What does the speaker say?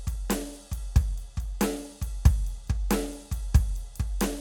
(no speech)